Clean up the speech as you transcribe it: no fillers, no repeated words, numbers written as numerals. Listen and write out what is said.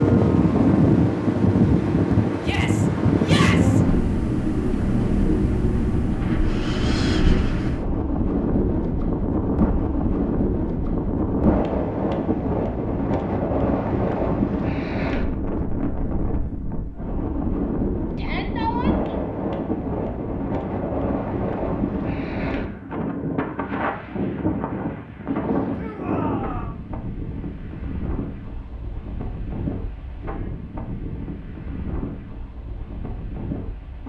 (no speech)